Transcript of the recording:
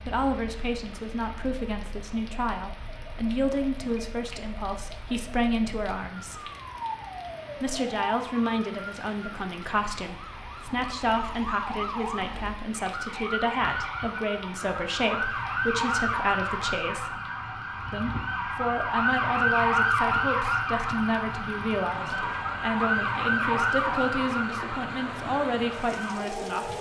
But Oliver's patience was not proof against this new trial, and yielding to his first impulse, he sprang into her arms. Mr. Giles, reminded of his unbecoming costume, snatched off and pocketed his nightcap and substituted a hat, of grave and sober shape, which he took out of the chaise. For I might otherwise excite hopes destined never to be realized, and only increase difficulties and disappointments already quite numerous enough.